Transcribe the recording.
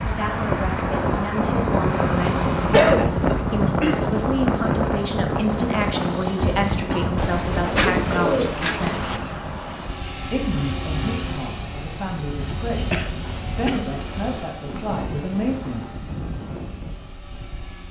That were respite, none too long for the night has been spent. Swiftly in contemplation of instant action were he to extricate himself without the Pack's knowledge of consent. Ignorant on his part of the family disgrace, Benedict heard that reply with amazement.